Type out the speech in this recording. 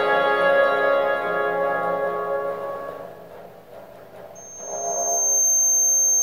(no speech)